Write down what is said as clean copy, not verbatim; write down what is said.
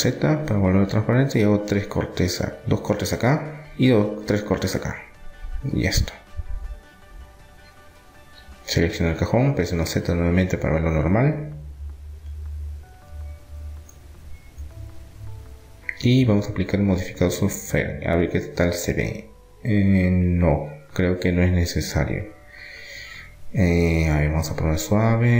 Z para volver transparente y hago 3 cortes, 2 cortes acá y 3 cortes acá. Y ya está. Selecciono el cajón, presiono Z nuevamente para verlo normal. Y vamos a aplicar el modificador Surface, a ver qué tal se ve. No, creo que no es necesario. A ver, vamos a probar suave.